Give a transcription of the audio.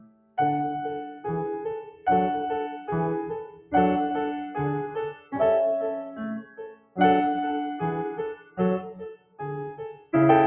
(no speech)